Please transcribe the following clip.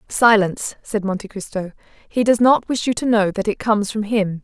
"Silence," said Monte Cristo. "He does not wish you to know that it comes from him."